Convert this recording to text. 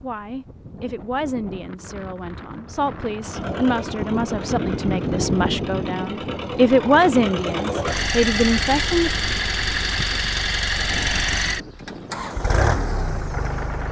Why? If it was Indians, Cyril went on. Salt, please. And mustard. I must have something to make this mush go down. If it was Indians, they'd have been infesting the...